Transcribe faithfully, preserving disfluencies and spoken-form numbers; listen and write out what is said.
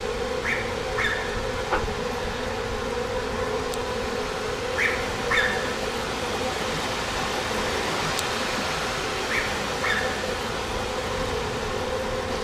(no speech)